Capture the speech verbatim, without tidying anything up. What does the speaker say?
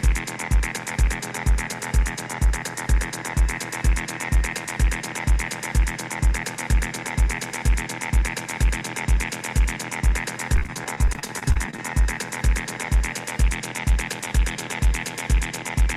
(no speech)